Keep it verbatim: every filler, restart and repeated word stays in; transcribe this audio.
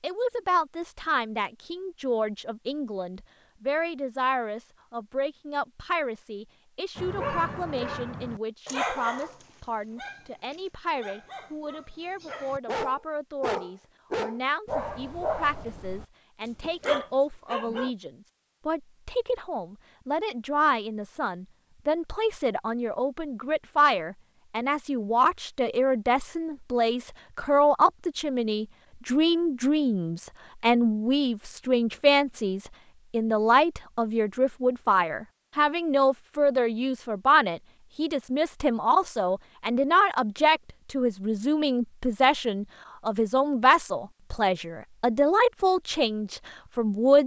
It was about this time that King George of England, very desirous of breaking up piracy, issued a proclamation in which he promised pardon to any pirate who would appear before the proper authorities, renounce his evil practices, and take an oath of allegiance. But take it home, let it dry in the sun, then place it on your open grate fire, and as you watch the iridescent blaze curl up the chimney, dream dreams and weave strange fancies in the light of your driftwood fire." Having no further use for Bonnet, he dismissed him also, and did not object to his resuming possession of his own vessel. Pleasure, a delightful change from wood